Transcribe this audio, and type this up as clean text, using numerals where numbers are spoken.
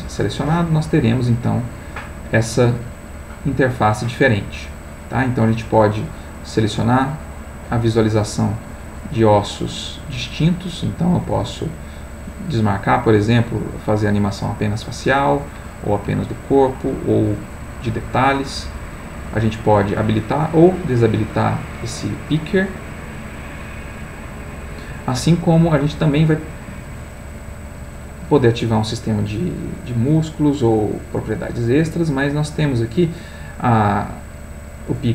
selecionado, nós teremos então essa interface diferente. Tá? Então a gente pode selecionar a visualização de ossos distintos, então eu posso desmarcar, por exemplo, fazer animação apenas facial, ou apenas do corpo, ou de detalhes. A gente pode habilitar ou desabilitar esse picker, assim como a gente também vai poder ativar um sistema de músculos ou propriedades extras, mas nós temos aqui o picker